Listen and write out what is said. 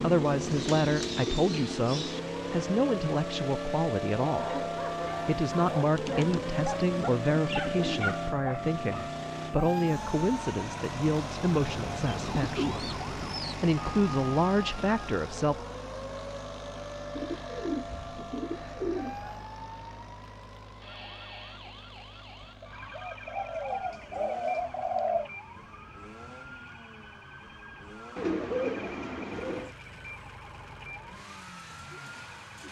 Otherwise, his letter, "I told you so," has no intellectual quality at all. It does not mark any testing or verification of prior thinking, but only a coincidence that yields emotional satisfaction, and includes a large factor of self...